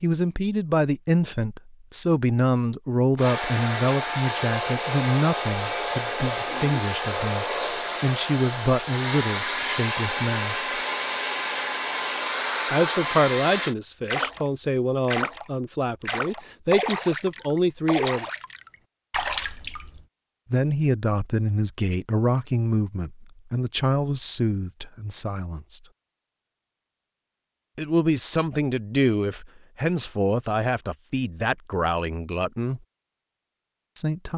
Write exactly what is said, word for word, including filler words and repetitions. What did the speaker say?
He was impeded by the infant, so benumbed, rolled up, and enveloped in a jacket that nothing could be distinguished of her, and she was but a little shapeless mass. As for cartilaginous fish, Conseil went on unflappably, they consist of only three organs. Then he adopted in his gait a rocking movement, and the child was soothed and silenced. It will be something to do if henceforth I have to feed that growling glutton. Saint